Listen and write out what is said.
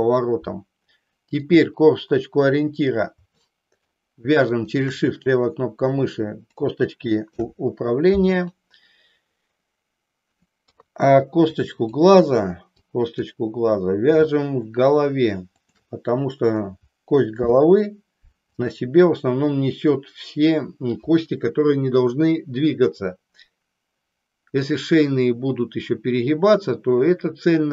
поворотом. Теперь косточку ориентира вяжем через Shift, левая кнопка мыши, косточки управления. А косточку глаза вяжем в голове, потому что кость головы на себе в основном несет все кости, которые не должны двигаться. Если шейные будут еще перегибаться, то это цельно.